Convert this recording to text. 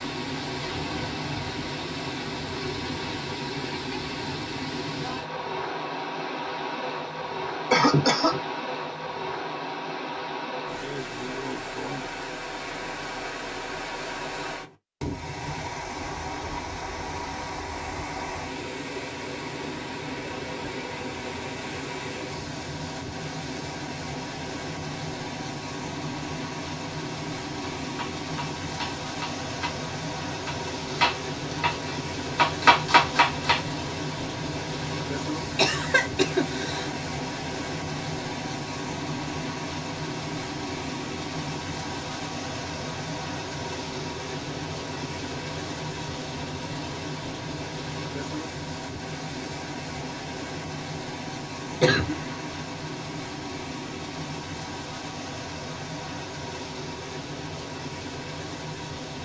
(no speech)